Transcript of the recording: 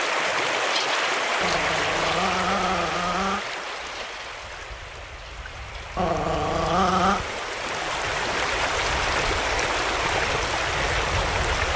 (no speech)